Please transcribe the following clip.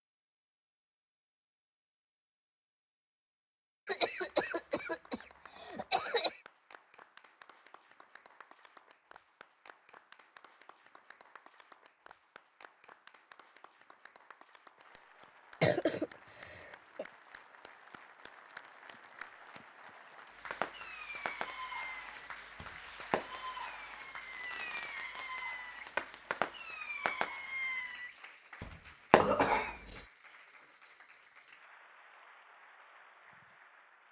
(no speech)